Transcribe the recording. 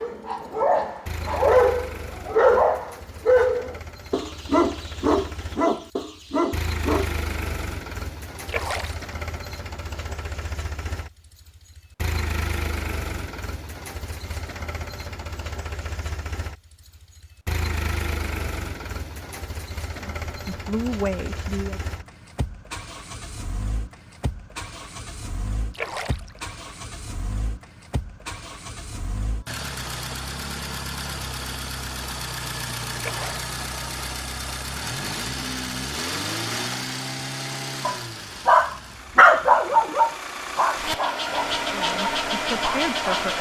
Blue way to do it. Prepared for her.